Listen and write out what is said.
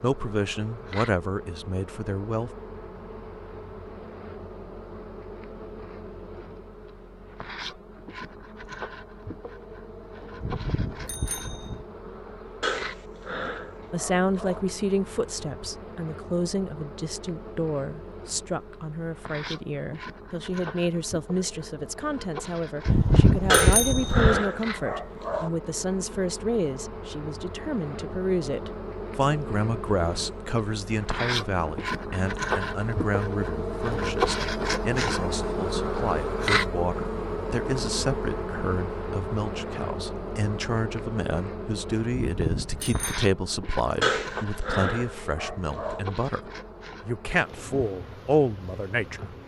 No provision whatever is made for their welfare. A sound like receding footsteps and the closing of a distant door struck on her affrighted ear. Till she had made herself mistress of its contents, however, she could have neither repose nor comfort, and with the sun's first rays, she was determined to peruse it. Fine gramma grass covers the entire valley, and an underground river furnishes an inexhaustible supply of good water. There is a separate herd of milch cows, in charge of a man whose duty it is to keep the table supplied with plenty of fresh milk and butter. You can't fool old Mother Nature.